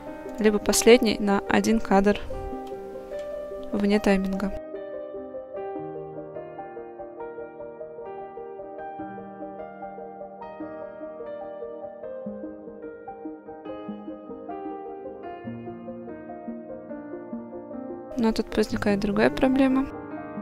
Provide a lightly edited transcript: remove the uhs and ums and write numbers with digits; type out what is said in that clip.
либо последний на 1 кадр вне тайминга. Но тут возникает другая проблема.